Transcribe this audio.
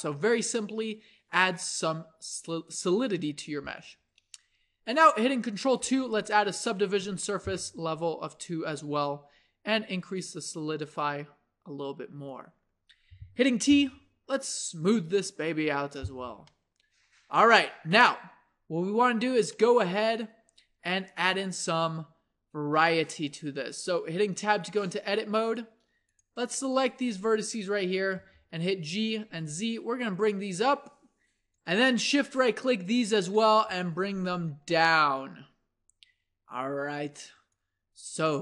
So very simply, adds some solidity to your mesh. And now hitting Control 2, let's add a subdivision surface level of 2 as well, and increase the solidify a little bit more. Hitting T, let's smooth this baby out as well. All right, now what we want to do is go ahead and add in some variety to this. So hitting Tab to go into edit mode, let's select these vertices right here and hit G and Z. We're going to bring these up and then shift right click these as well and bring them down. All right, so